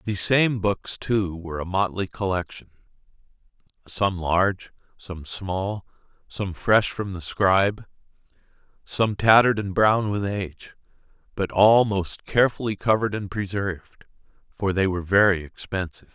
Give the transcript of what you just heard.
These same books, too, were a motley collection. Some large, some small, some fresh from the scribe, some tattered and brown with age, but all most carefully covered and preserved, for they were very expensive.